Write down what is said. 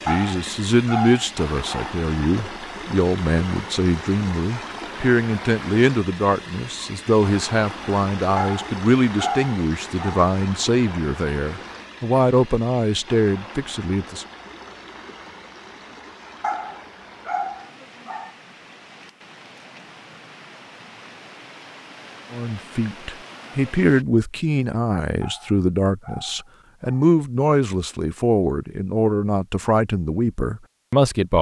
Jesus is in the midst of us, I tell you, the old man would say dreamily, peering intently into the darkness as though his half-blind eyes could really distinguish the divine Savior there. The wide-open eyes stared fixedly at the worn feet. He peered with keen eyes through the darkness and moved noiselessly forward in order not to frighten the weeper. Musket ball.